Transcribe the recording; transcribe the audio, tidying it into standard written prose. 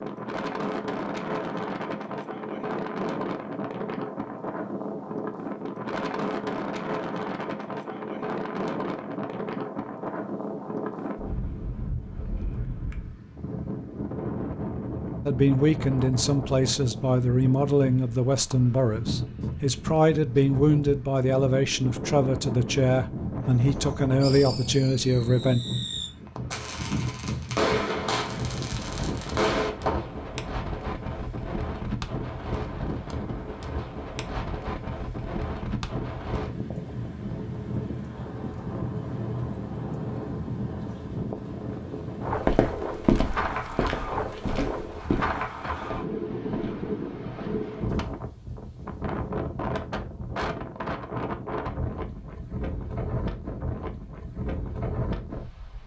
Had been weakened in some places by the remodelling of the western boroughs. His pride had been wounded by the elevation of Trevor to the chair, and he took an early opportunity of revenge.